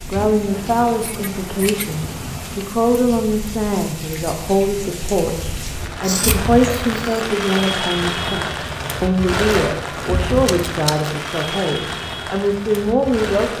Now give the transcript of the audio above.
growling the foulest imprecations, he crawled along the sand till he got hold of the porch, and could hoist himself again upon the top. Only there, or Shorebridge guarded the stockade, and was still more reluctant